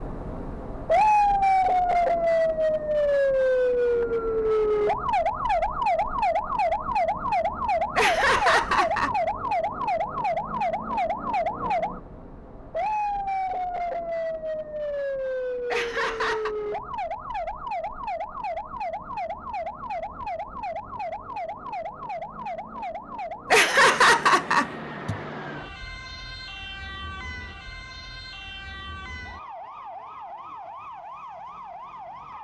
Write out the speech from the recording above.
(no speech)